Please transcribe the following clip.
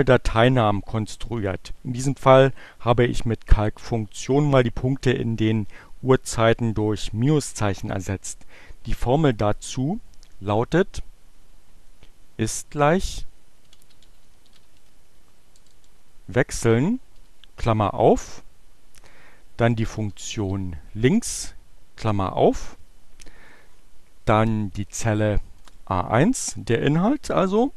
Dateinamen konstruiert. In diesem Fall habe ich mit Calc-Funktion mal die Punkte in den Uhrzeiten durch Minuszeichen ersetzt. Die Formel dazu lautet ist gleich wechseln, Klammer auf, dann die Funktion links, Klammer auf, dann die Zelle A1, der Inhalt also,